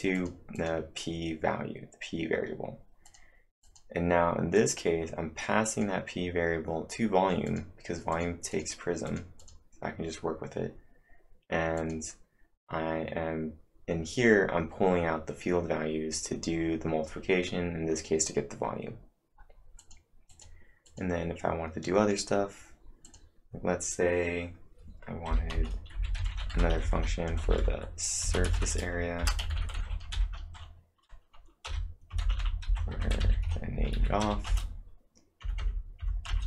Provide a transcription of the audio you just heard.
to the p value, the p variable. And now in this case, I'm passing that p variable to volume because volume takes Prism. So I can just work with it. And in here, I'm pulling out the field values to do the multiplication, in this case to get the volume. And then if I want to do other stuff, let's say I wanted another function for the surface area, where I name it off.